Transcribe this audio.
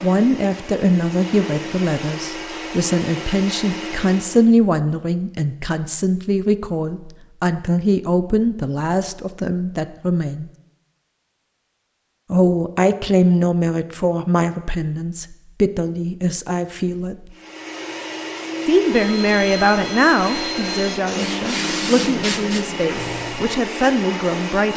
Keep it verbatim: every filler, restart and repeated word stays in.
One after another he read the letters, with an attention constantly wandering and constantly recalled, until he opened the last of them that remained. Oh, I claim no merit for my repentance, bitterly as I feel it. Seem very merry about it now, observed Alyosha, looking into his face, which had suddenly grown brighter.